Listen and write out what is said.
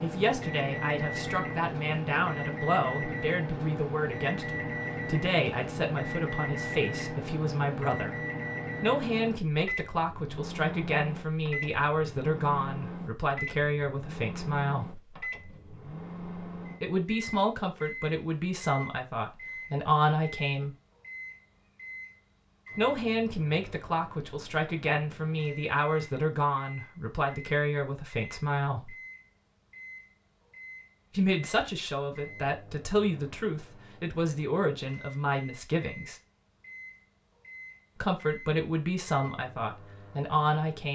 If yesterday I'd have struck that man down at a blow who dared to breathe a word against me, today I'd set my foot upon his face if he was my brother. "No hand can make the clock which will strike again for me the hours that are gone," replied the carrier with a faint smile. It would be small comfort, but it would be some, I thought, and on I came. "No hand can make the clock which will strike again for me the hours that are gone," replied the carrier with a faint smile. He made such a show of it that, to tell you the truth, it was the origin of my misgivings. Comfort, but it would be some, I thought, and on I came.